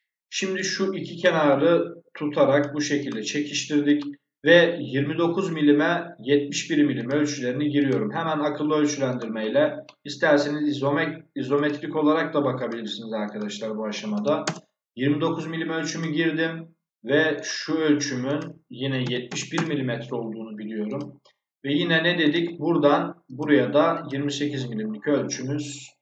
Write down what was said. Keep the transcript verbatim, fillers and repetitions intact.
Şimdi şu iki kenarı tutarak bu şekilde çekiştirdik ve yirmi dokuz milime yetmiş bir milim ölçülerini giriyorum. Hemen akıllı ölçülendirmeyle, isterseniz izomet izometrik olarak da bakabilirsiniz arkadaşlar bu aşamada. yirmi dokuz milim ölçümü girdim ve şu ölçümün yine yetmiş bir milimetre olduğunu biliyorum. Ve yine ne dedik? Buradan buraya da yirmi sekiz milimlik ölçümüz